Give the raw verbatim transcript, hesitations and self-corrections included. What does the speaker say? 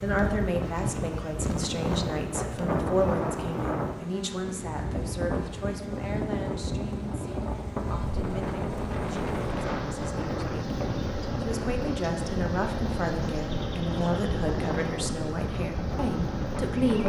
Then Arthur made vast banquets and strange knights from the four winds came in, and each one sat there served with choice from air, land, stream, and sea, often midnight his neighbors speaking. She was quaintly dressed in a ruff and farthingale, and a velvet hood covered her snow-white hair. Jane took leave